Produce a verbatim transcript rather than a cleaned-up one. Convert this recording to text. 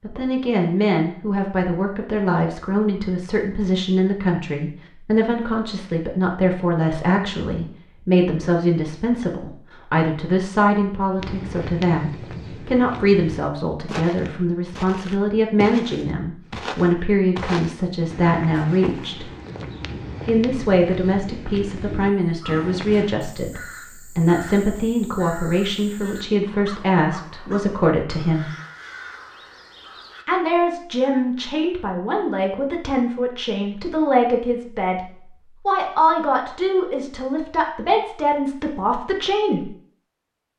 But then again, men who have by the work of their lives grown into a certain position in the country, and have unconsciously, but not therefore less actually, made themselves indispensable, either to this side in politics or to that, cannot free themselves altogether from the responsibility of managing them when a period comes such as that now reached. In this way the domestic peace of the Prime Minister was readjusted, and that sympathy and cooperation for which he had first asked was accorded to him. And there's Jim chained by one leg with a ten-foot chain to the leg of his bed. Why, all you got to do is to lift up the bedstead and slip off the chain.